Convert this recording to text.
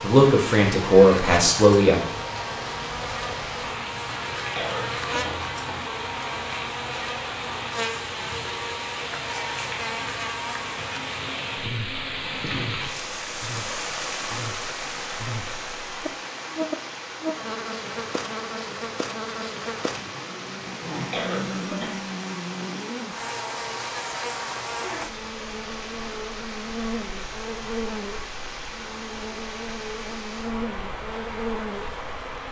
The look of frantic horror passed slowly out.